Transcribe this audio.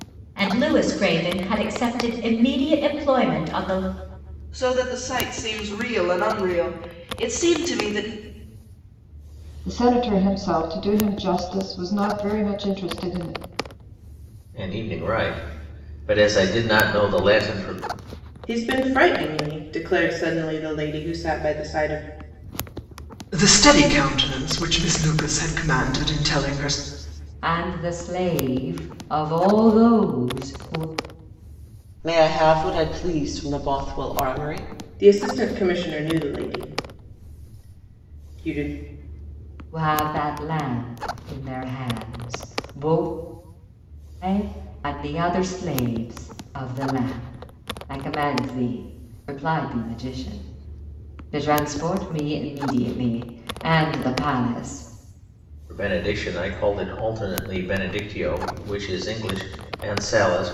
and Louis Craven had accepted immediate employment on the... So that the sight seems real and unreal. It seemed to me that... The senator himself, to do him justice, was not very much interested in it. And he'd been right. But as I did not know the Latin for... He's been frightening me, declared suddenly the lady who sat by the side of her. The steady countenance which Miss Lucas had commanded in telling her... And the slave of all those who... May I have what I please from the Bothwell Armory? The assistant commissioner knew the lady. You did... Who have that lamp in their hands, both and the other slaves of the lamp. I command thee, replied the magician, to transport me immediately, and the palace. For benediction I called it alternately benedictio, which is English, and salis,